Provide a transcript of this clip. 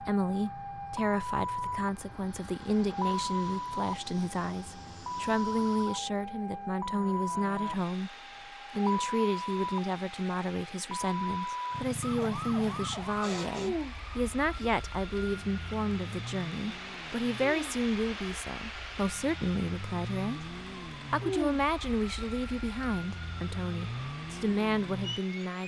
Emily, terrified for the consequence of the indignation that flashed in his eyes, tremblingly assured him that Montoni was not at home, and entreated he would endeavor to moderate his resentment. But I see you are thinking of the Chevalier. He is not yet, I believe, informed of the journey, but he very soon will be so. Oh, certainly, replied her aunt. How could you imagine we should leave you behind, Montoni, to demand what had been denied